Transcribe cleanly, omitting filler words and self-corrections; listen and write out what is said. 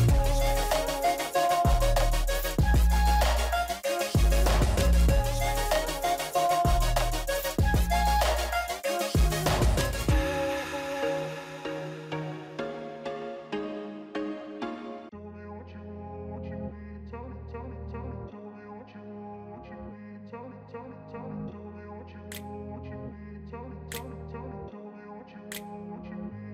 (no speech)